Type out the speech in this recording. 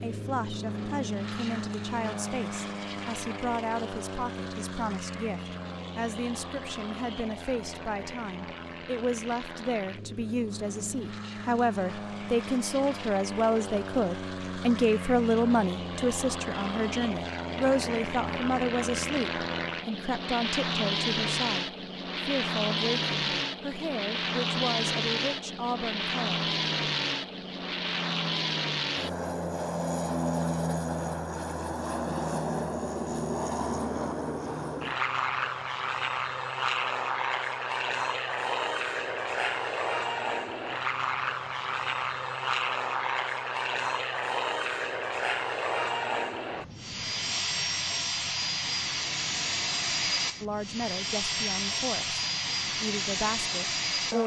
A flush of pleasure came into the child's face as he brought out of his pocket his promised gift. As the inscription had been effaced by time, it was left there to be used as a seed. However, they consoled her as well as they could, and gave her a little money to assist her on her journey. Rosalie thought her mother was asleep, and crept on tiptoe to her side, fearful of waking her. Her hair, which was of a rich auburn color, large meadow just beyond the forest, needed a basket